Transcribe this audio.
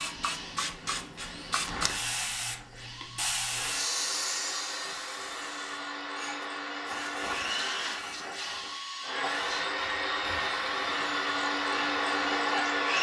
(no speech)